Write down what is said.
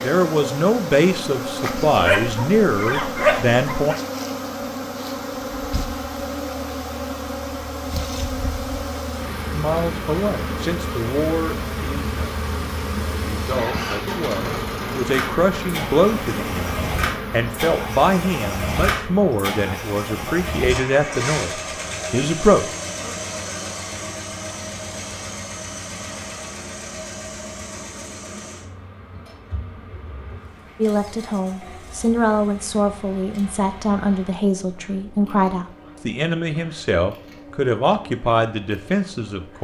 There was no base of supplies nearer than Point. Miles away. Since the war was a crushing blow to the Union, and felt by him much more than it was appreciated at the North. His approach We left at home. Cinderella went sorrowfully and sat down under the hazel tree and cried out. The enemy himself could have occupied the defenses of